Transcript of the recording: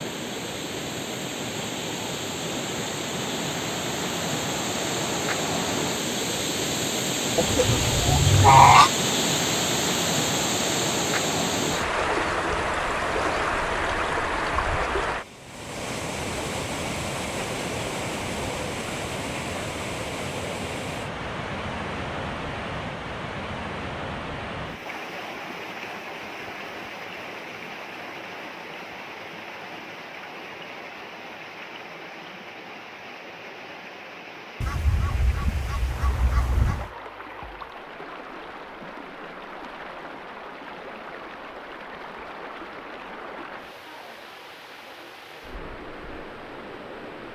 (no speech)